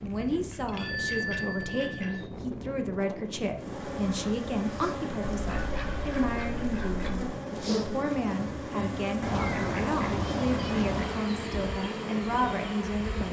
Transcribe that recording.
and when he saw that she was about to overtake him, he threw the red kerchief, and she again occupied herself in admiring and gazing, till the poor man had again walked right on, lived near the homestead, and Robert and his younger brother